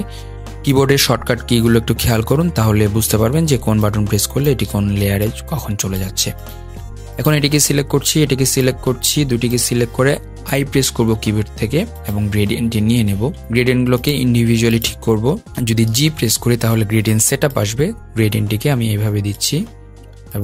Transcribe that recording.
কিবোর্ডের শর্টকাট কিগুলো একটু খেয়াল করুন, তাহলে বুঝতে পারবেন যে কোন বাটন প্রেস করলে এটি কোন লেয়ারে কখন চলে যাচ্ছে। এখন এটিকে সিলেক্ট করছি, এটিকে সিলেক্ট করছি, দুটিকে সিলেক্ট করে আই প্রেস করব কিবোর্ড থেকে এবং গ্রেডিয়েন্টে নিয়ে নেব। গ্রেডিয়েন্টগুলোকে ইন্ডিভিজুয়ালি ঠিক করব। যদি জি প্রেস করি তাহলে গ্রেডিয়েন্ট সেটআপ আসবে। গ্রেডিয়েন্টটিকে আমি এইভাবে দিচ্ছি